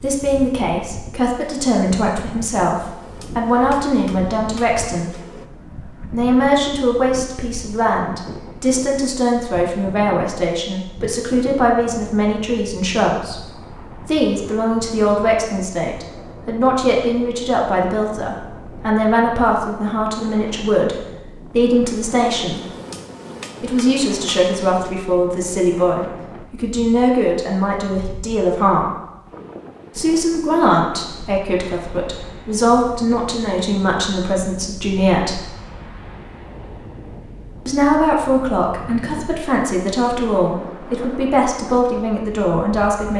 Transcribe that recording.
This being the case, Cuthbert determined to act for himself, and one afternoon went down to Rexton. They emerged into a waste piece of land, distant a stone's throw from the railway station, but secluded by reason of many trees and shrubs. These, belonging to the old Rexton estate, had not yet been rooted up by the builder, and there ran a path within the heart of the miniature wood, leading to the station. It was useless to show his wrath before this silly boy, who could do no good and might do a deal of harm. "Susan Grant!" echoed Cuthbert, resolved not to know too much in the presence of Juliet. It was now about 4 o'clock, and Cuthbert fancied that after all, it would be best to boldly ring at the door and ask admission.